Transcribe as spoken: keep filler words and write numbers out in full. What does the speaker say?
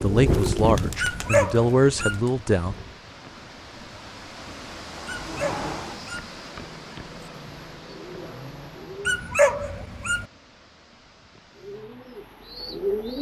The lake was large, and the Delawares had little doubt